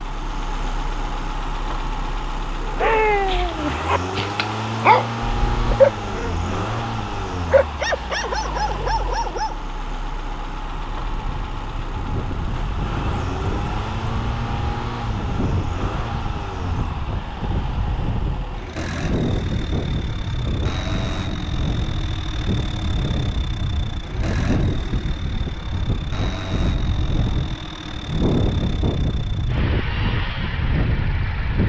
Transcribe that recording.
(no speech)